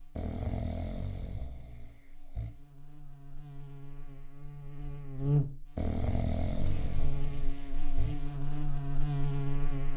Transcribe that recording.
(no speech)